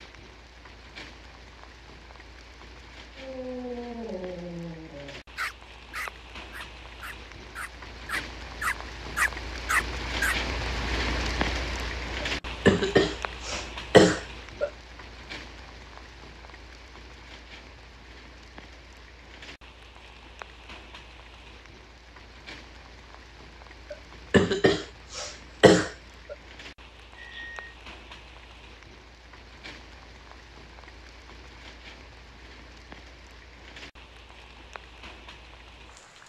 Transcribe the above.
(no speech)